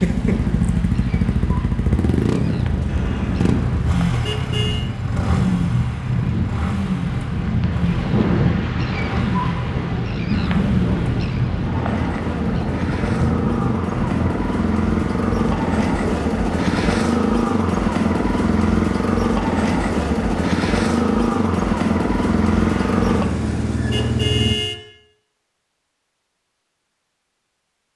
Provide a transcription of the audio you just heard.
(no speech)